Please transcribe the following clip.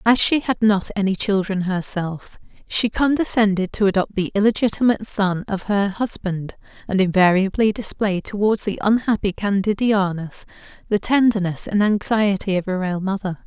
As she had not any children herself, she condescended to adopt the illegitimate son of her husband, and invariably displayed towards the unhappy Candidianus the tenderness and anxiety of a real mother.